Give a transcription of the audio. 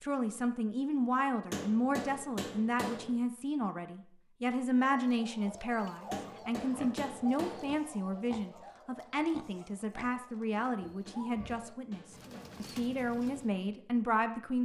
Surely something even wilder and more desolate than that which he has seen already. Yet his imagination is paralyzed, and can suggest no fancy or vision of anything to surpass the reality which he had just witnessed. A feed Erwin is made, and bribed the Queen